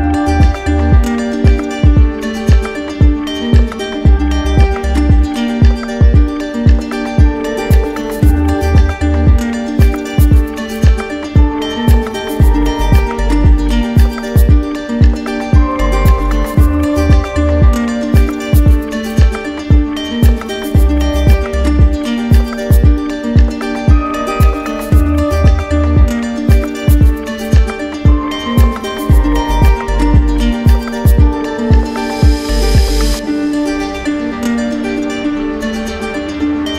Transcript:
(no speech)